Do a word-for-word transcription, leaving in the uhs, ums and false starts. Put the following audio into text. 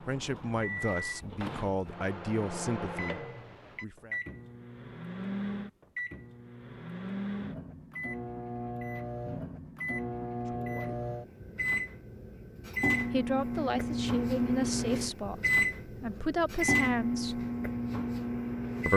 Friendship might thus be called ideal sympathy. Refract. He dropped the lighted shaving in a safe spot and put up his hands.